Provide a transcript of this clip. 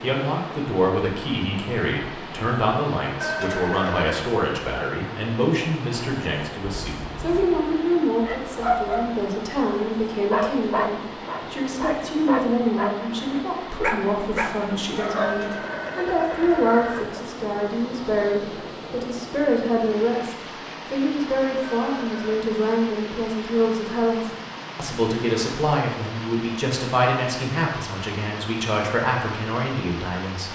He unlocked the door with a key he carried, turned on the lights, which were run by a storage battery, and motioned Mr. Jenks to a seat. "So the moment your lord had settled and built a town and became a king again, she respects you more than anyone, and she would not put you off with funds she doesn't need. And after a while Phrixus died and was buried, but his spirit had no rest, for he was buried far from his native land in the pleasant hills of Hellas." Possible to get a supply of them, you would be justified in asking half as much again as we charge for African or Indian diamonds.